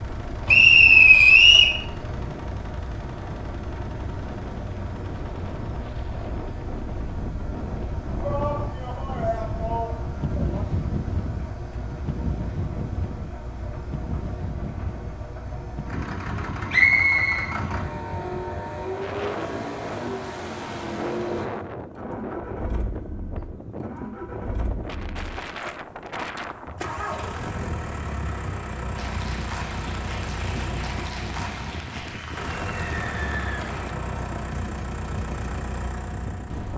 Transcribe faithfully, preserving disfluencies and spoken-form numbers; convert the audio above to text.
(no speech)